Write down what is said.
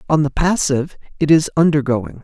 On the passive, it is undergoing.